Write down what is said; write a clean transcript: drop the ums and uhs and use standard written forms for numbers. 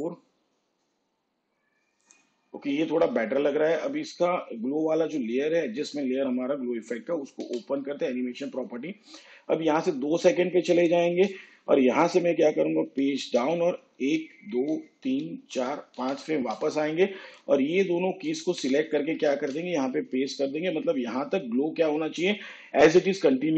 Okay, ये थोड़ा better लग रहा है। अभी इसका ग्लो वाला जो लेयर है, एडजस्टमेंट लेयर हमारा ग्लो इफेक्ट का, उसको ओपन करते हैं, एनिमेशन प्रॉपर्टी। अब यहाँ से 2 सेकंड पे चले जाएंगे और यहाँ से मैं क्या करूंगा, पेज डाउन और 1 2 3 4 5 फ्रेम वापस आएंगे और ये दोनों कीज को सिलेक्ट करके क्या कर देंगे, यहाँ पे पेस्ट कर देंगे। मतलब यहाँ तक ग्लो क्या होना चाहिए, एज इट इज कंटिन्यू